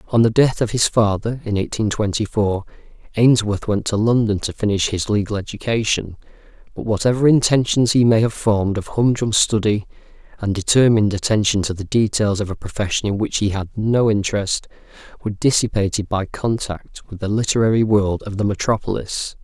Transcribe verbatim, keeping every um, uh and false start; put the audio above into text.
On the death of his father in eighteen twenty-four, Ainsworth went to London to finish his legal education, but whatever intentions he may have formed of humdrum study and determined attention to the details of a profession in which he had no interest, were dissipated by contact with the literary world of the metropolis.